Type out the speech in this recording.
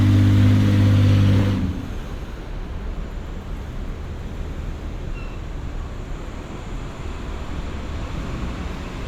(no speech)